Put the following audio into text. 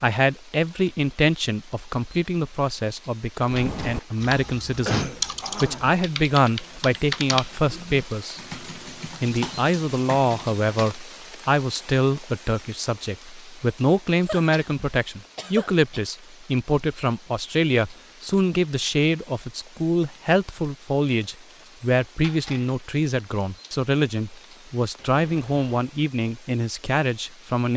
I had every intention of completing the process of becoming an American citizen, which I had begun by taking out first papers. In the eyes of the law, however, I was still a Turkish subject, with no claim to American protection. Eucalyptus, imported from Australia, soon gave the shade of its cool, healthful foliage where previously no trees had grown. So religion was driving home one evening in his carriage from an